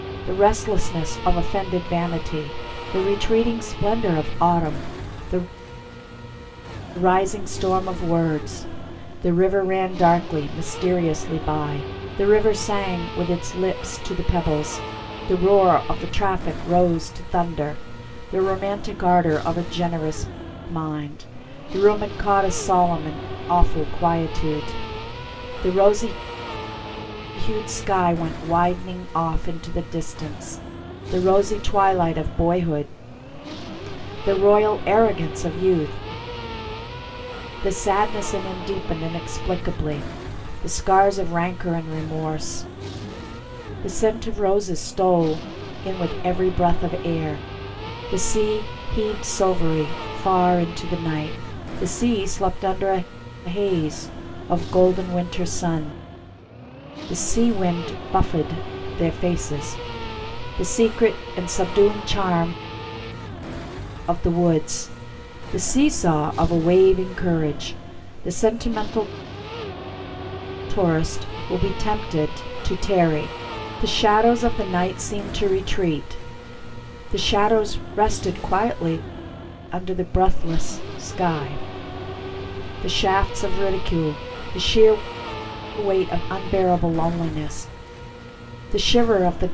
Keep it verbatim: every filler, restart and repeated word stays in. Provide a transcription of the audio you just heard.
the restlessness of offended vanity, the retreating splendor of autumn, the rising storm of words. The river ran darkly, mysteriously by. The river sang with its lips to the pebbles. The roar of the traffic rose to thunder, the romantic ardor of a generous mind. The room had caught a solemn and awful quietude. The rosy-hued sky went widening off into the distance, the rosy twilight of boyhood, the royal arrogance of youth. The sadness in him deepened inexplicably, the scars of rancor and remorse. The scent of roses stole in with every breath of air. The sea heaved silvery far into the night. The sea slept under a haze of golden winter sun. The sea wind buffeted their faces. The secret and subduing charm of the woods. The seesaw of a waving courage. The sentimental tourist will be tempted to tarry. The shadows of the night seemed to retreat. The shadows rested quietly under the breathless sky. The shafts of ridicule, the sheer weight of unbearable loneliness, the shiver of the